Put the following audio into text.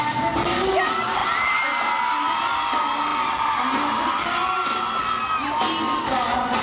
(no speech)